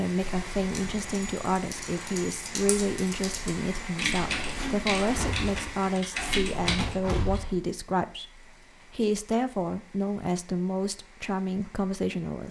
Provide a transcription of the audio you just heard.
and make a thing interesting to others if he is really interested in it himself. The thoracic makes others see and feel what he describes. He is therefore known as the most charming conversationalist.